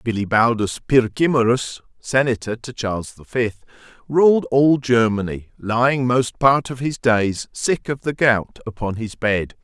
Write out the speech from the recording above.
Bilibaldus Pirkimerus, senator to Charles V, ruled all Germany, lying most part of his days sick of the gout upon his bed.